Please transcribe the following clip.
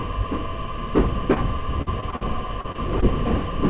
(no speech)